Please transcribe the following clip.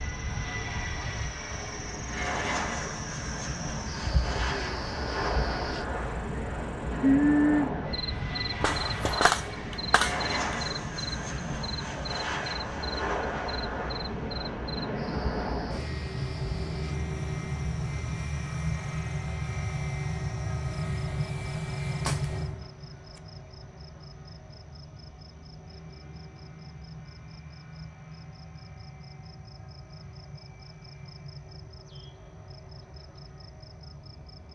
(no speech)